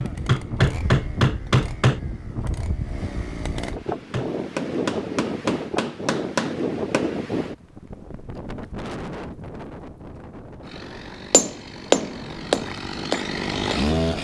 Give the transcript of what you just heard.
(no speech)